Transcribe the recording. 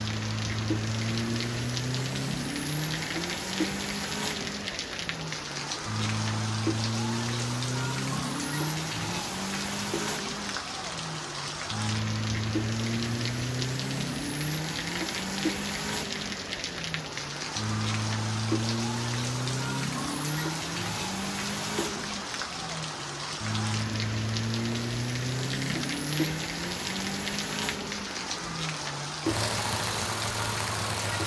(no speech)